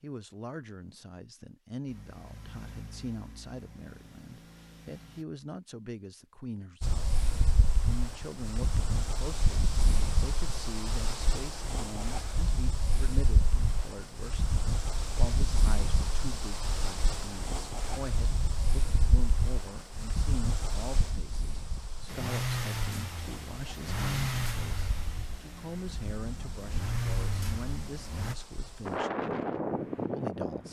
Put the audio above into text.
He was larger in size than any doll Tot had seen outside of Merryland, yet he was not so big as the Queen herself. When the children looked at him closely, they could see that his face alone and feet permitted him colored worsted, while his eyes were two big black screens. The boy had looked the room over and seen all the faces. Scollops had been to wash his hands and face, to comb his hair, and to brush his clothes, and when this task was finished, the woolly doll